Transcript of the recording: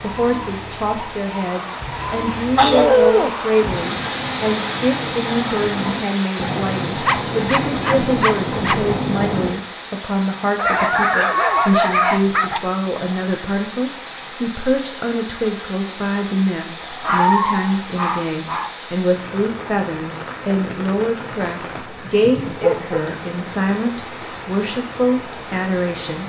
The horses tossed their heads and drew their noses bravely, as if the new burden had made it lighter. The dignity of the words imposed mightily upon the hearts of the people. When she refused to swallow another particle, he perched on a twig close by the nest many times in a day, and with sleek feathers and lowered crest gazed at her in silent, worshipful adoration.